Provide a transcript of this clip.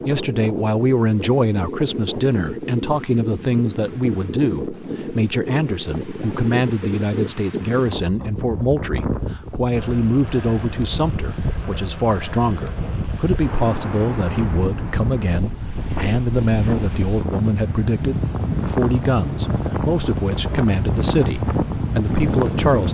Yesterday, while we were enjoying our Christmas dinner and talking of the things that we would do, Major Anderson, who commanded the United States garrison in Fort Moultrie, quietly moved it over to Sumter, which is far stronger. Could it be possible that he would come again, and in the manner that the old woman had predicted? 40 guns, most of which commanded the city, and the people of Charleston